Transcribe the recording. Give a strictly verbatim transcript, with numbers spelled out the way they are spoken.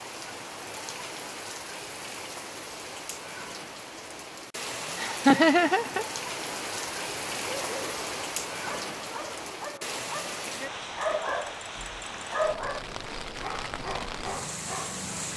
(no speech)